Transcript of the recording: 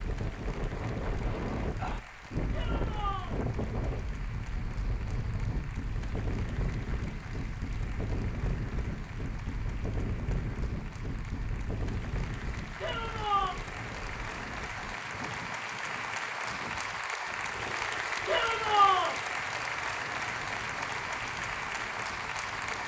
(no speech)